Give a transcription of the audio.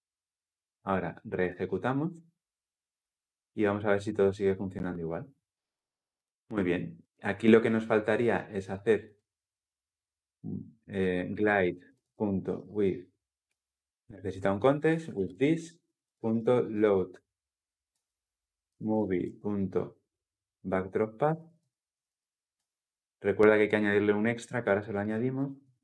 Ahora reejecutamos y vamos a ver si todo sigue funcionando igual. Muy bien. Aquí lo que nos faltaría es hacer glide.with. Necesita un context with this.load movie.backdropPath. Recuerda que hay que añadirle un extra, que ahora se lo añadimos,